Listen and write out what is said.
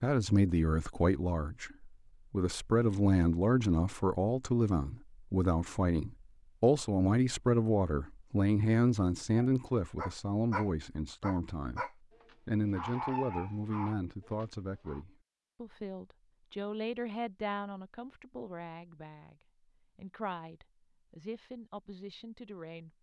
God has made the earth quite large, with a spread of land large enough for all to live on, without fighting. Also a mighty spread of water, laying hands on sand and cliff with a solemn voice in storm time, and in the gentle weather moving men to thoughts of equity. Fulfilled, Jo laid her head down on a comfortable rag bag and cried, as if in opposition to the rain.